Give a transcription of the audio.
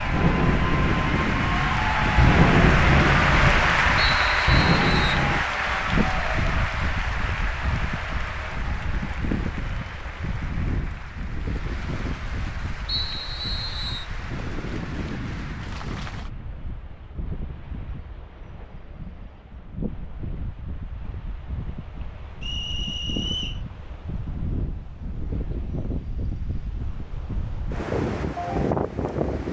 (no speech)